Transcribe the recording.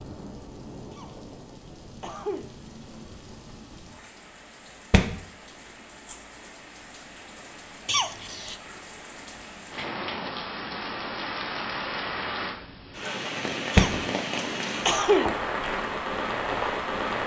(no speech)